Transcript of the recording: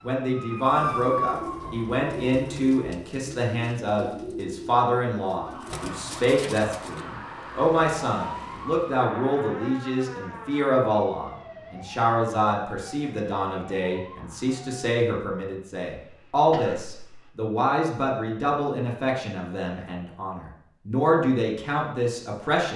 When the divan broke up, he went into and kissed the hands of his father-in-law, who spake thus to him, O my son, look thou rule the lieges in the fear of Allah. And Shahrazad perceived the dawn of day, and ceased to say her permitted say. All this, the wise but redouble in affection of them and honor, nor do they count this oppression